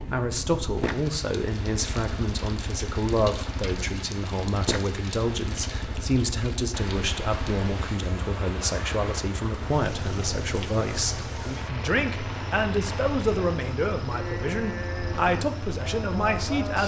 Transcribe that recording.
Aristotle also, in his fragment on physical love, though treating the whole matter with indulgence, seems to have distinguished abnormal congenital homosexuality from acquired homosexual vice. Drink, and dispose of the remainder of my provision. I took possession of my seat as